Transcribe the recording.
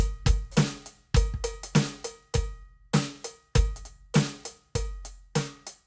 (no speech)